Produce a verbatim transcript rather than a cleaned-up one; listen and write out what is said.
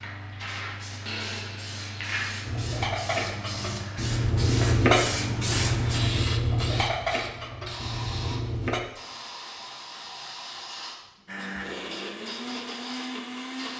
(no speech)